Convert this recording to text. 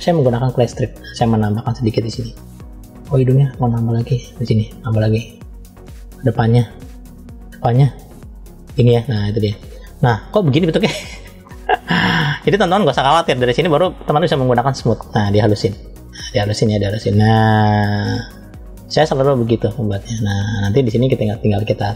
Saya menggunakan clay strip. Saya menambahkan sedikit di sini. Oh, hidungnya mau nambah lagi di sini, nambah lagi. Depannya ini ya. Nah, itu dia. Nah, kok begini bentuknya? Jadi teman-teman gak usah khawatir, dari sini baru teman-teman bisa menggunakan smooth. Nah, dihalusin ya, dihalusin. Nah, saya selalu begitu membuatnya. Nah, nanti di sini tinggal kita